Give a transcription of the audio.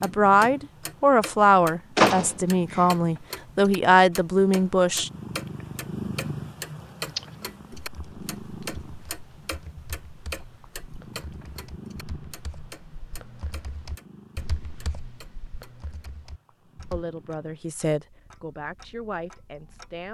"A bride or a flower?" asked Demi calmly, though he eyed the blooming bush. "Oh, little brother," he said, "go back to your wife and stand